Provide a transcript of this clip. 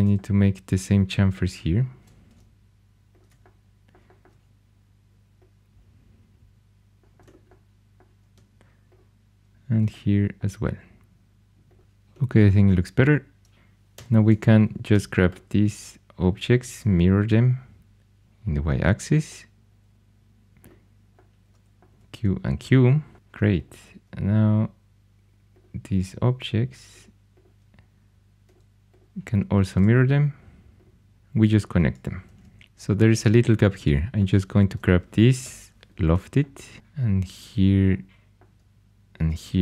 I need to make the same chamfers here. And here as well. Okay, I think it looks better. Now we can just grab these objects, mirror them in the y-axis. Q and Q. Great. Now these objects, we can also mirror them. We just connect them. So there is a little gap here. I'm just going to grab this, loft it, and here and here.